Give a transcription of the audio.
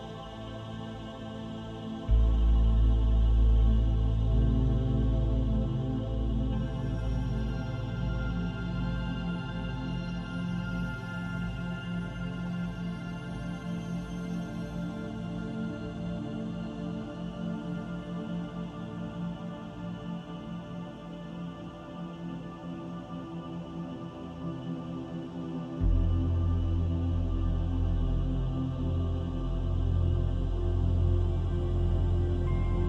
(no speech)